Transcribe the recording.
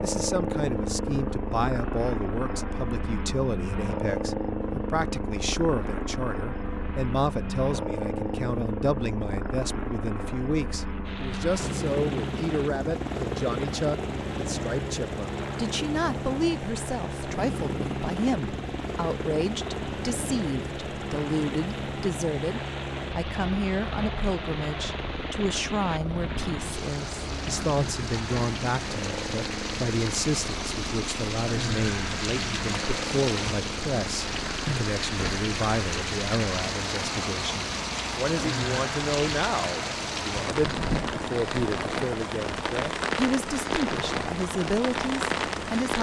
This is some kind of a scheme to buy up all the works of public utility in Apex. I'm practically sure of their charter, and Moffat tells me I can count on doubling my investment within a few weeks. It was just so with Peter Rabbit and Johnny Chuck and Striped Chipmunk. Did she not believe herself trifled with by him? Outraged, deceived, deluded, deserted, I come here on a pilgrimage to a shrine where peace is. His thoughts had been drawn back to Moffat by the insistence with which the latter's name had lately been put forward by the press in connection with the revival of the Ararat investigation. What is it you want to know now, beloved? Before Peter could fairly get his breath. He was distinguished by his abilities and his